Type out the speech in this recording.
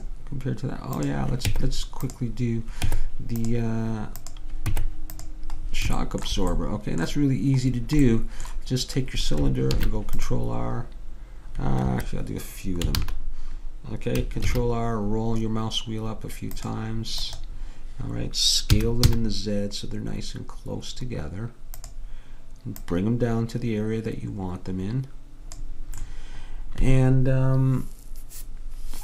compared to that. Oh yeah, let's quickly do the shock absorber. Okay, and that's really easy to do. Just take your cylinder and go Control R. Actually, I'll do a few of them. Okay, Control R, roll your mouse wheel up a few times. Alright, scale them in the Z so they're nice and close together. And bring them down to the area that you want them in. And